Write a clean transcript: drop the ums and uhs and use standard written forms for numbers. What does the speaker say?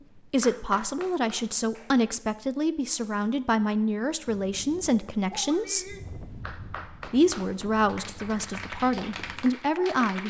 Is it possible that I should so unexpectedly be surrounded by my nearest relations and connections?" These words roused the rest of the party, and every eye was